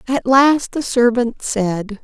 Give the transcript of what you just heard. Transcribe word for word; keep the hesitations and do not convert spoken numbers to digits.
At last the servant said,